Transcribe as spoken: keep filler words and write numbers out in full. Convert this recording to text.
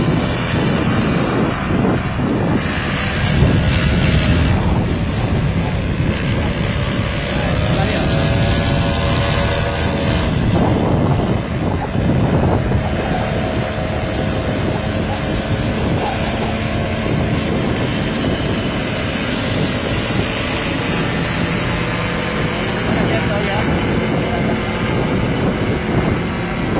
(no speech)